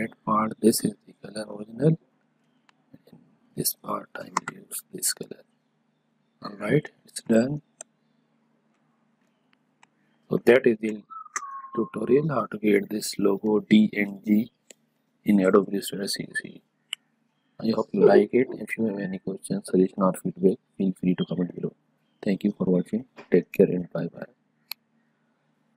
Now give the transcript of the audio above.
red part, this is the color original. In this part I will use this color. Alright, it's done. So that is the tutorial how to get this logo DNG in Adobe Illustrator CC. I hope you like it. If you have any questions, suggestion or feedback, feel free to comment below. Thank you for watching. Take care and bye bye.